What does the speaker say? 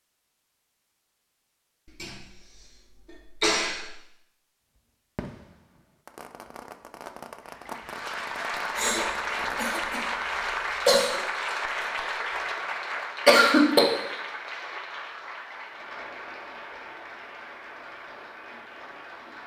(no speech)